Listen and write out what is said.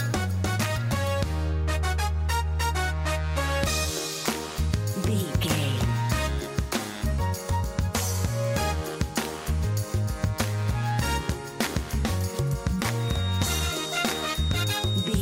(no speech)